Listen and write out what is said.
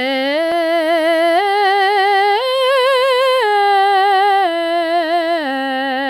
(no speech)